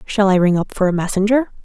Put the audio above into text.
Shall I ring up for a messenger?